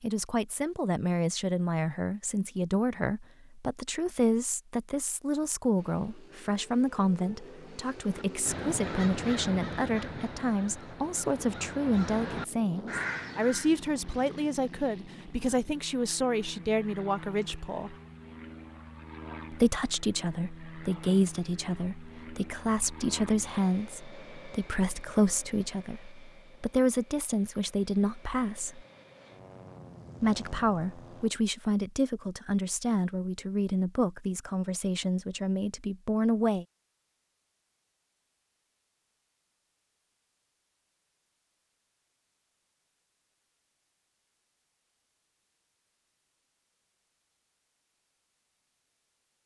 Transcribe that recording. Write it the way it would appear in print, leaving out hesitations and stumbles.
It was quite simple that Marius should admire her, since he adored her, but the truth is that this little schoolgirl, fresh from the convent, talked with exquisite penetration and uttered, at times, all sorts of true and delicate sayings. I received her as politely as I could, because I think she was sorry she dared me to walk a ridgepole. They touched each other, they gazed at each other, they clasped each other's hands, they pressed close to each other. But there was a distance which they did not pass. Magic power, which we should find it difficult to understand were we to read in a book these conversations which are made to be borne away.